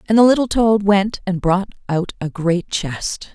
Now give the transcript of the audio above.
And the little toad went and brought out a great chest.